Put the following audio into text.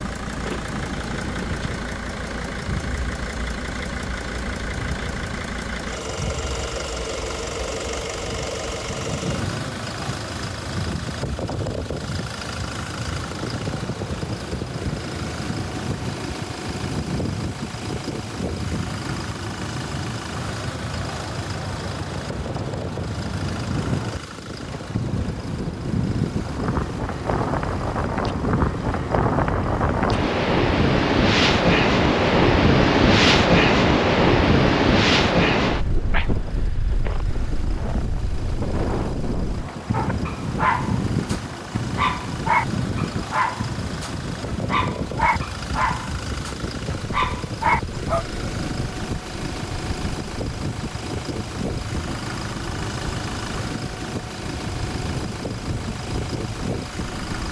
(no speech)